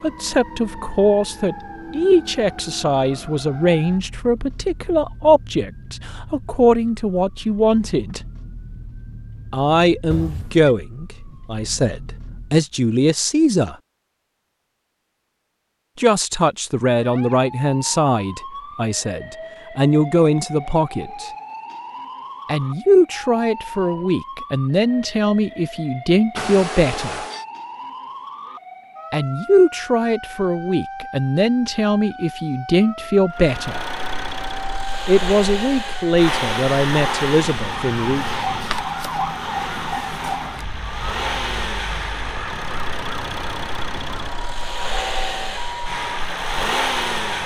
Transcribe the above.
except of course that each exercise was arranged for a particular object according to what you wanted. "I am going," I said, "as Julius Caesar." "Just touch the red on the right-hand side," I said, "and you'll go into the pocket. And you try it for a week and then tell me if you don't feel better. And you try it for a week and then tell me if you don't feel better." It was a week later that I met Elizabeth en route.